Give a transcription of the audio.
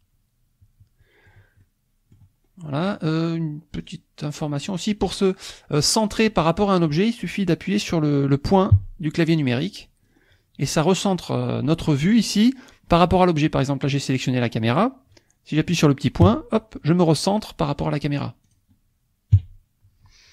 Voilà, une petite information aussi, pour se centrer par rapport à un objet, il suffit d'appuyer sur le point du clavier numérique, et ça recentre notre vue ici, par rapport à l'objet. Par exemple, là j'ai sélectionné la caméra, si j'appuie sur le petit point, hop, je me recentre par rapport à la caméra.